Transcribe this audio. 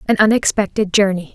An unexpected journey.